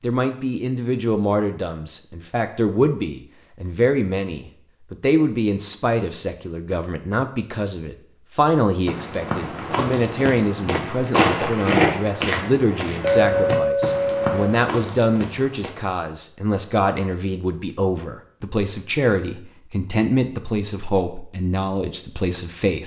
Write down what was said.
There might be individual martyrdoms. In fact, there would be, and very many. But they would be in spite of secular government, not because of it. Finally, he expected, humanitarianism would presently put on the dress of liturgy and sacrifice. And when that was done, the church's cause, unless God intervened, would be over. The place of charity, contentment the place of hope, and knowledge the place of faith.